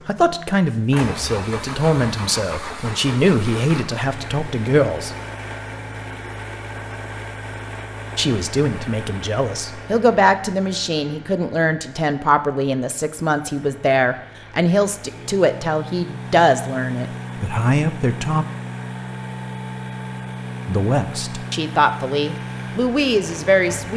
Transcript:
I thought it kind of mean of Sylvia to torment himself when she knew he hated to have to talk to girls. She was doing it to make him jealous. He'll go back to the machine. He couldn't learn to tend properly in the 6 months he was there, and he'll stick to it till he does learn it. But high up their top, the West, she thoughtfully. Louise is very sweet.